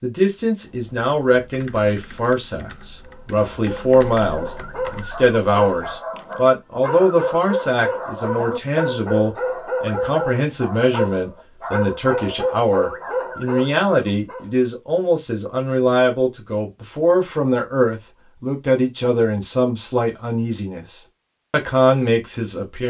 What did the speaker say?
The distance is now reckoned by farsakhs, roughly 4 miles, instead of hours. But although the farsakh is a more tangible and comprehensive measurement than the Turkish hour, in reality it is almost as unreliable to go before from the earth looked at each other in some slight uneasiness. Khan makes his appearance